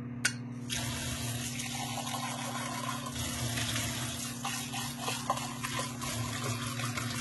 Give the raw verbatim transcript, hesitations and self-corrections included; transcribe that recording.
(no speech)